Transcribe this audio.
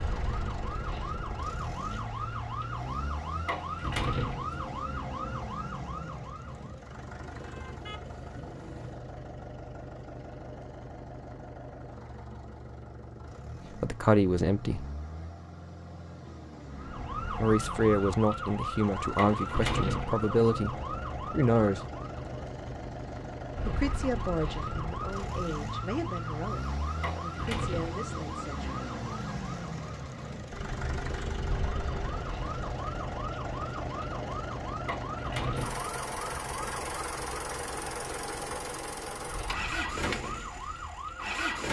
But the cuddy was empty. Maurice Freer was not in the humour to argue questions of probability. Who knows? Lucrezia Borgia, in her own age, may have been heroic. Lucrezia in this late century.